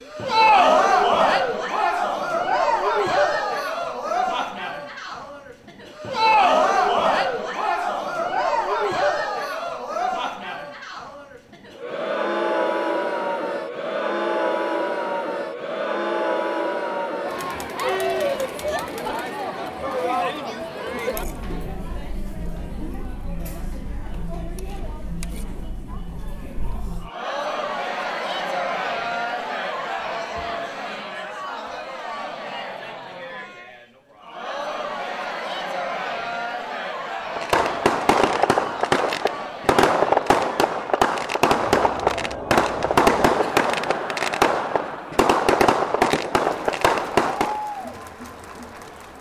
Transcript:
(no speech)